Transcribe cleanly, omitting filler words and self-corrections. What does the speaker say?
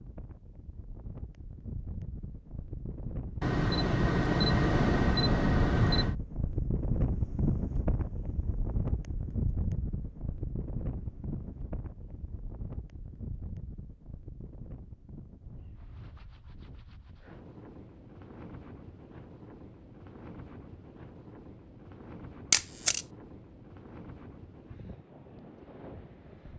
(no speech)